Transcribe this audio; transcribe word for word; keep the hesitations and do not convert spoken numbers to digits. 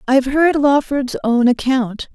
I've heard Lawford's own account.